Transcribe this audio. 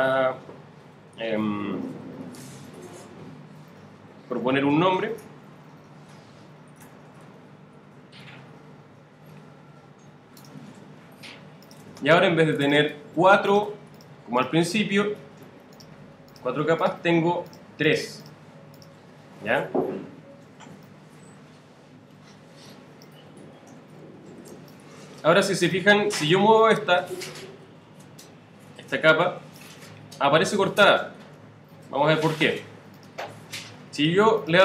proponer un nombre. Y ahora, en vez de tener 4, como al principio, 4 capas, tengo 3. ¿Ya? Ahora, si se fijan, si yo muevo esta capa, aparece cortada. Vamos a ver por qué. Si yo le